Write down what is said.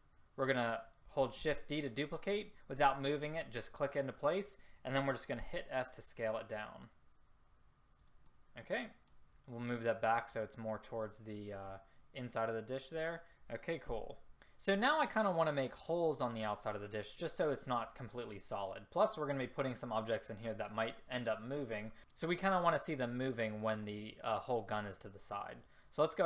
We're going to hold Shift D to duplicate. Without moving it, just click into place, and then we're just going to hit S to scale it down. Okay, we'll move that back so it's more towards the inside of the dish there. Okay, cool. So now I kind of want to make holes on the outside of the dish just so it's not completely solid. Plus we're going to be putting some objects in here that might end up moving. So we kind of want to see them moving when the whole gun is to the side. So let's go